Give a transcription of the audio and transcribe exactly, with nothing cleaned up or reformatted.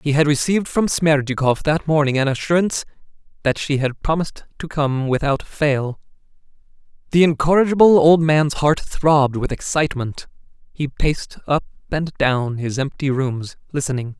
He had received from Smerdukov that morning an assurance that she had promised to come without fail. The incorrigible old man's heart throbbed with excitement. He paced up and down his empty rooms, listening.